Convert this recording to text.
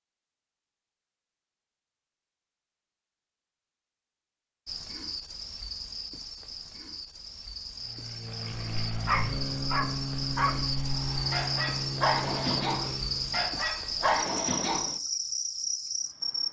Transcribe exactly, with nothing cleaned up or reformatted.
(no speech)